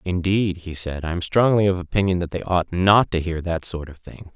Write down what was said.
"Indeed," he said, "I am strongly of opinion that they ought not to hear that sort of thing."